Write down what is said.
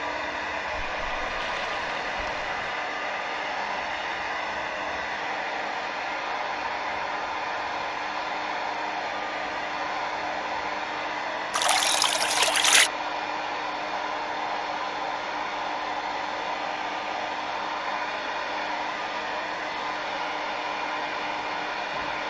(no speech)